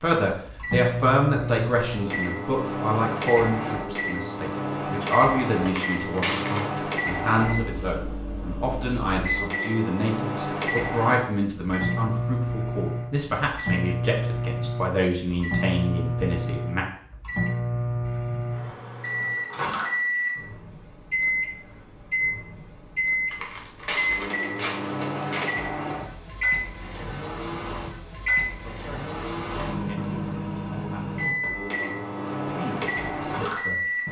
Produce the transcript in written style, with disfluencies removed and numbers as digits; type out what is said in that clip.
Further, they affirm that digressions in a book are like foreign troops in a state, which argue that a nation wants power in hands of its own, and often either subdue the natives or drive them into the most unfruitful corner. This perhaps may be objected against by those who maintain the infinity of matter.